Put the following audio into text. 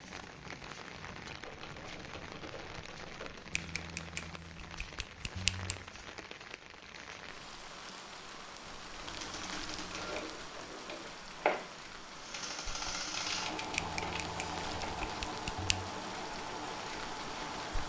(no speech)